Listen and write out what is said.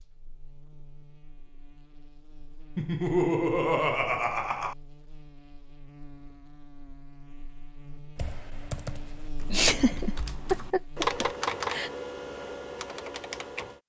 (no speech)